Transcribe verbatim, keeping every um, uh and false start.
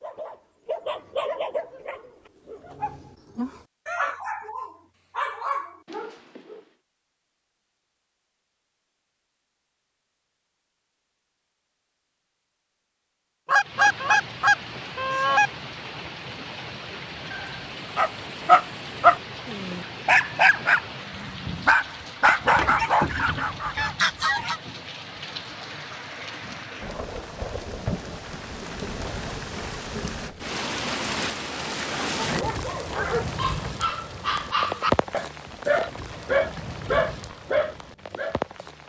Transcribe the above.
(no speech)